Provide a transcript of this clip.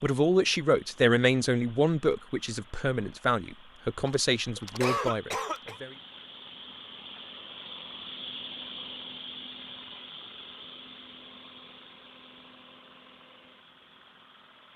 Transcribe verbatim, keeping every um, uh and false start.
But of all that she wrote, there remains only one book which is of permanent value, her conversations with Lord Byron. A very